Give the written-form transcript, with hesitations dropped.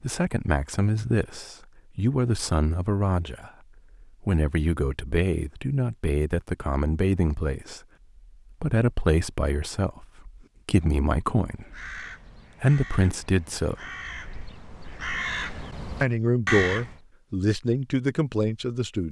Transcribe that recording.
The second maxim is this: you are the son of a Raja. Whenever you go to bathe, do not bathe at the common bathing place, but at a place by yourself. Give me my coin. And the prince did so. Dining room door, listening to the complaints of the students.